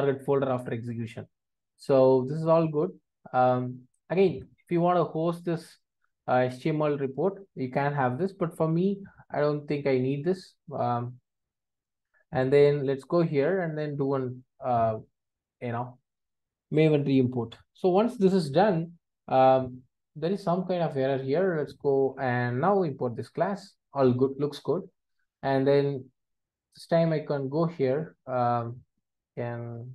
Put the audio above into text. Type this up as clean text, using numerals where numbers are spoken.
target folder after execution. So this is all good. Again, if you want to host this HTML report, you can have this, but for me, I don't think I need this. And then let's go here and then do an Maven re-import. So once this is done, there is some kind of error here. Let's go and now import this class. All good, looks good. And then this time I can go here, can